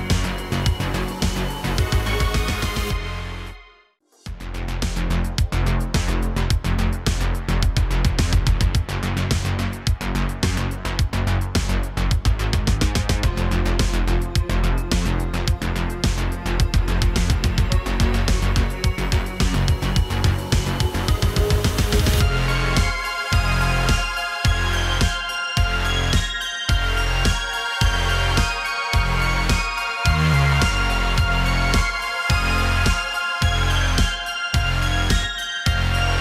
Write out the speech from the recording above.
(no speech)